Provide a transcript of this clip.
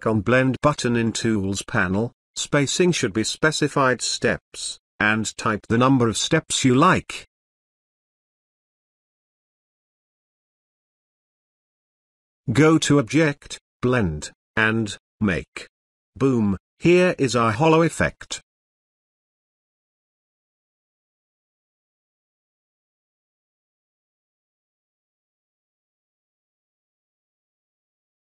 On Blend button in Tools panel, spacing should be specified steps, and type the number of steps you like. Go to Object, Blend, and Make. Boom, here is our hollow effect.